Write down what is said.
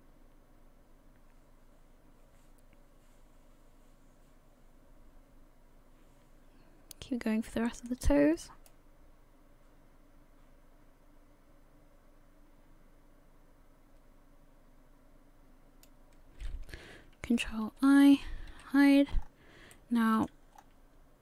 Keep going for the rest of the toes. Control I, hide. Now